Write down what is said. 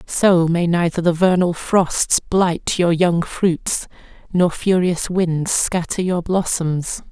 So may neither the vernal frosts blight your young fruits, nor furious winds scatter your blossoms.